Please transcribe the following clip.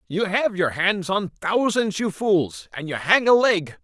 You have your hands on thousands, you fools, and you hang a leg.